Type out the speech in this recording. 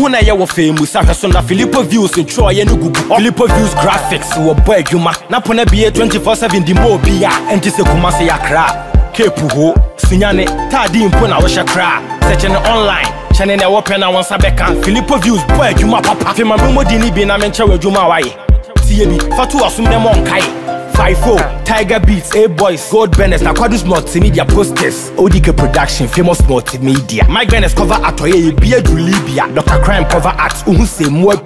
When I was famous, I saw Filippo views in Troy and Google. Filippo views graphics or boy, you ma. Napona be a 24/7 the mobia and just a Kumasi Akra. Kepuho, Sinyane, Tadi Impona Washakra, such an online. Chanene open and once a beckan. Filippo views boy, you ma papa. Fima Bumo Dini be na mencha with Juma Wai. TB, Fatu assume them on Kai. 5-4, Tiger Beats, A-Boys, Gold Bennett, Aquadus Multimedia Posters, ODK Production, Famous Multimedia. Mike Bennett cover art, Bia Julibia, Dr. Crime cover art, Uhuse Mwe